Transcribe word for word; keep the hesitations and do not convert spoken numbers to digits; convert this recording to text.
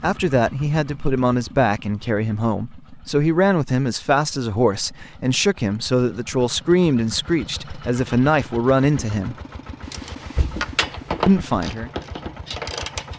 After that, he had to put him on his back and carry him home. So he ran with him as fast as a horse, and shook him so that the troll screamed and screeched as if a knife were run into him. Couldn't find her.